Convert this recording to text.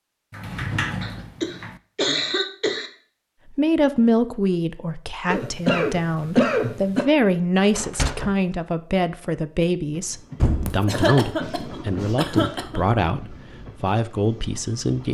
Made of milkweed or cattail down, the very nicest kind of a bed for the babies. Dumbfounded and reluctant, brought out 5 gold pieces and gave